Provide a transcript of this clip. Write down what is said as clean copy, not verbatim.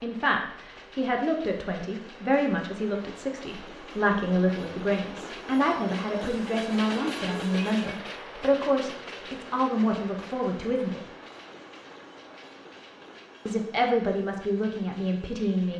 In fact, he had looked at 20 very much as he looked at 60, lacking a little of the grace. And I've never had a pretty dress in my life that I can remember. But of course, it's all the more to look forward to, isn't it? As if everybody must be looking at me and pitying me.